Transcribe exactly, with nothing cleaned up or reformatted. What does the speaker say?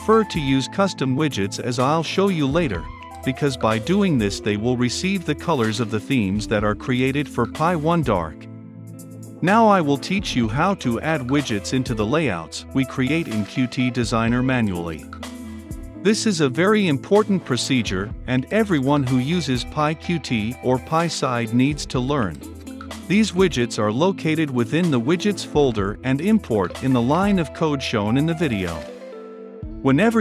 prefer to use custom widgets, as I'll show you later, because by doing this they will receive the colors of the themes that are created for Pi one Dark. Now I will teach you how to add widgets into the layouts we create in Qt Designer manually. This is a very important procedure, and everyone who uses PyQt or PySide needs to learn. These widgets are located within the widgets folder and import in the line of code shown in the video. Whenever